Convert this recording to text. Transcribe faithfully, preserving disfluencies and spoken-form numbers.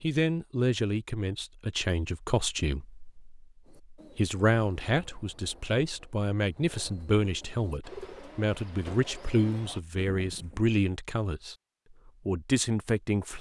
He then leisurely commenced a change of costume. His round hat was displaced by a magnificent burnished helmet, mounted with rich plumes of various brilliant colours, or disinfecting